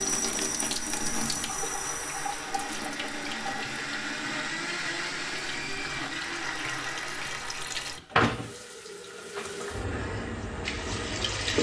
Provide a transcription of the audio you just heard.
(no speech)